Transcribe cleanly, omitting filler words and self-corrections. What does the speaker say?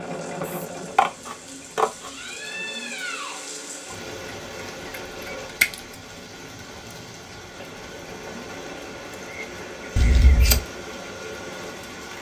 (no speech)